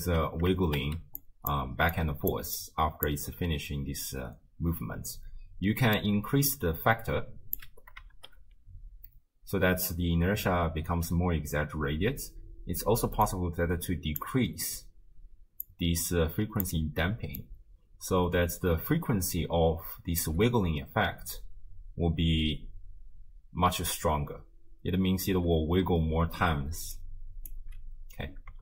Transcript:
wiggling back and forth after it's finishing this movement. You can increase the factor so that the inertia becomes more exaggerated. It's also possible that to decrease this frequency damping, so that the frequency of this wiggling effect will be much stronger. It means it will wiggle more times.